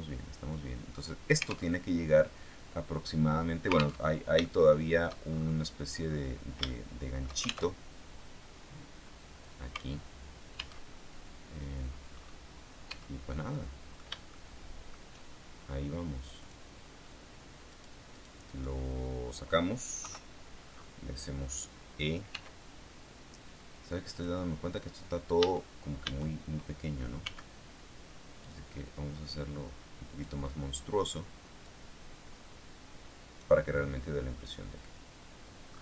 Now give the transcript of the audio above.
estamos bien. Entonces esto tiene que llegar aproximadamente, bueno, hay todavía una especie de ganchito aquí. Y pues nada, ahí vamos, lo sacamos, le hacemos E. Sabes que estoy dándome cuenta que esto está todo como que muy pequeño, ¿no? Así que vamos a hacerlo un poquito más monstruoso para que realmente dé la impresión de que